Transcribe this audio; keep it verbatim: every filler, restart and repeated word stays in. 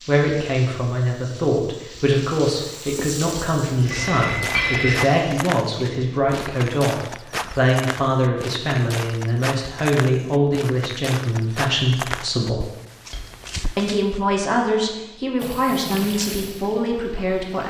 Where it came from I never thought, but of course it could not come from the sun, because there he was with his bright coat on, playing the father of his family in the most homely old English gentleman fashion possible. When he employs others, he requires them to be fully prepared for